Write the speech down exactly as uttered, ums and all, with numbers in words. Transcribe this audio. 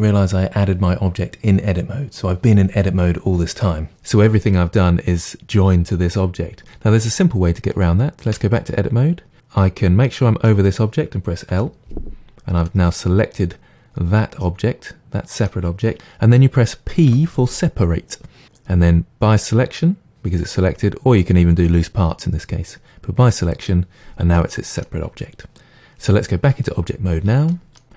realize I added my object in edit mode. So I've been in edit mode all this time. So everything I've done is joined to this object. Now there's a simple way to get around that. Let's go back to edit mode. I can make sure I'm over this object and press L. And I've now selected that object, that separate object. And then you press P for separate. And then by selection, because it's selected, or you can even do loose parts in this case. But by selection, and now it's a separate object. So let's go back into object mode now.